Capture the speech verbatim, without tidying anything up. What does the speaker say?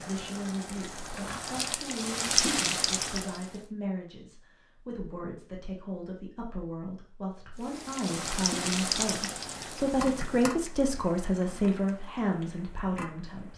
Visual review of sexual relationships with the rise of marriages, with words that take hold of the upper world, whilst one eye is clouded in the soul, so that its gravest discourse has a savour of hams and powdering tubs.